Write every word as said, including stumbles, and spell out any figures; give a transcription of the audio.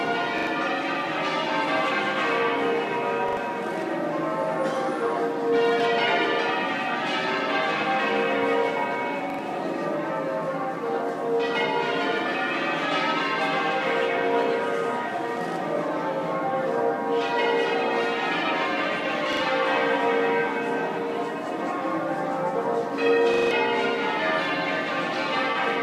(no speech)